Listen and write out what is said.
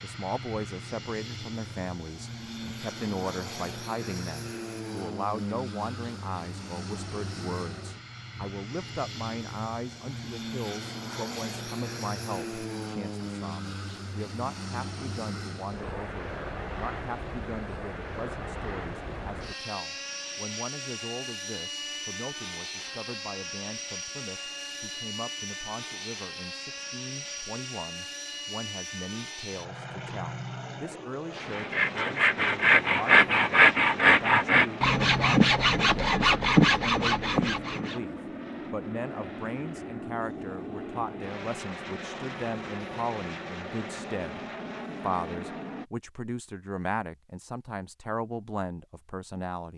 The small boys are separated from their families and kept in order by tithing them, who allowed no wandering eyes or whispered words. I will lift up mine eyes unto the hills, from whence cometh my help, chants the psalmist. We have not half begun to wander over it, not half begun to hear the pleasant stories it has to tell. When one is as old as this, for Milton was discovered by a band from Plymouth who came up the Neponset River in 1621, one has many tales to tell. This early church and early school of modern relief, but men of brains and character were taught their lessons which stood them in the colony in good stead. Fathers, which produced a dramatic and sometimes terrible blend of personality.